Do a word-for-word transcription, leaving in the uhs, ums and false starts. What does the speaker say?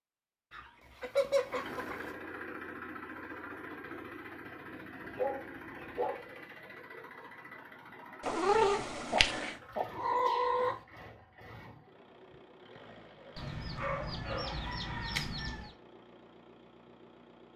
(no speech)